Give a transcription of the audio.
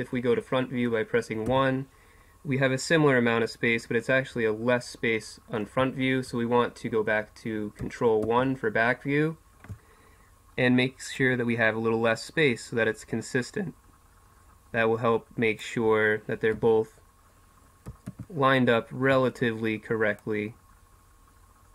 If we go to front view by pressing 1, we have a similar amount of space, but it's actually a less space on front view, so we want to go back to Control 1 for back view and make sure that we have a little less space so that it's consistent. That will help make sure that they're both lined up relatively correctly